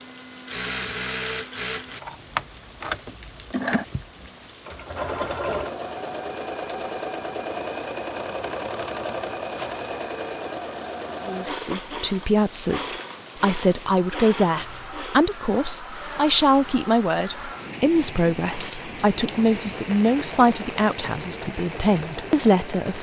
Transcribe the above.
Two piazzas. I said I would go there, and of course I shall keep my word. In this progress I took notice that no sight of the outhouses could be obtained. His letter of